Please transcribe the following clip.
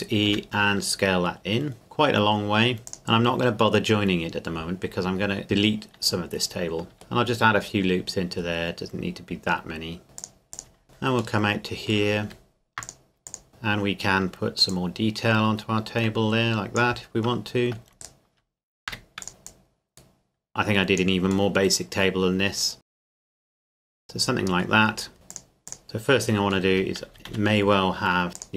E and scale that in quite a long way. And I'm not going to bother joining it at the moment because I'm going to delete some of this table. And I'll just add a few loops into there. It doesn't need to be that many. And we'll come out to here. And we can put some more detail onto our table there like that if we want to. I think I did an even more basic table than this. So something like that. So first thing I want to do is it may well have